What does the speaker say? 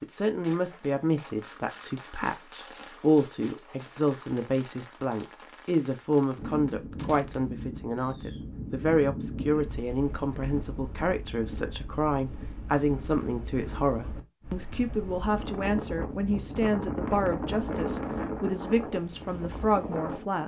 It certainly must be admitted that to patch, or to exult in the basest blank, is a form of conduct quite unbefitting an artist, the very obscurity and incomprehensible character of such a crime adding something to its horror. Cupid will have to answer when he stands at the bar of justice with his victims from the Frogmore Flat.